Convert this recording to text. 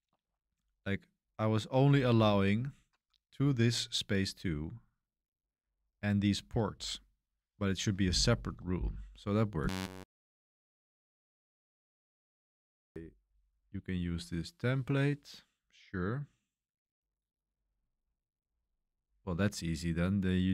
like I was only allowing to this space 2 and these ports, but it should be a separate rule. So that works. You can use this template, sure. Well, that's easy then. You